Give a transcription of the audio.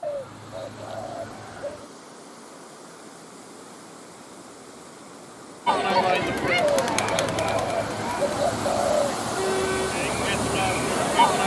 (no speech)